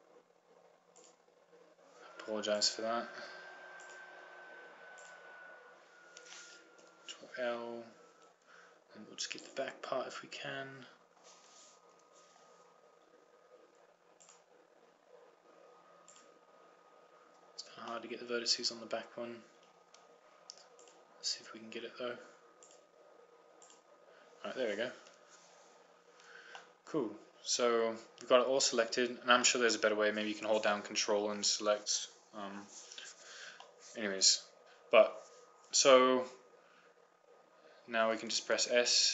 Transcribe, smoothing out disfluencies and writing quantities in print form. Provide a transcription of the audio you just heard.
Apologise for that. Control L, and we'll just get the back part if we can. It's kind of hard to get the vertices on the back one. Let's see if we can get it though. Alright, there we go. Cool. So we've got it all selected, and I'm sure there's a better way. Maybe you can hold down Control and select. So now we can just press S